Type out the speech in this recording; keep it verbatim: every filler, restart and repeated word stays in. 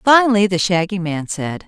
Finally, the Shaggy Man said,